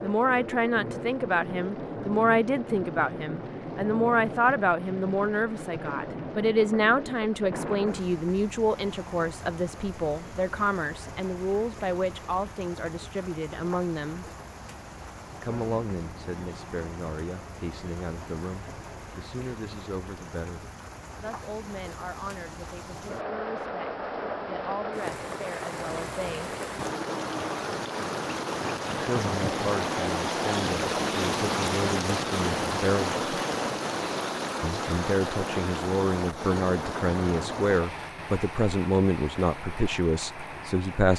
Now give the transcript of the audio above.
The more I tried not to think about him, the more I did think about him, and the more I thought about him, the more nervous I got. But it is now time to explain to you the mutual intercourse of this people, their commerce, and the rules by which all things are distributed among them. Come along then, said Miss Berinaria, hastening out of the room. The sooner this is over, the better. Thus old men are honored with a particular respect, yet all the rest fare as well as they. Children have cards and standing, and put the rolling whiskey into the barrel. And there touching his roaring with Bernard de Cranier Square, but the present moment was not propitious, so he passed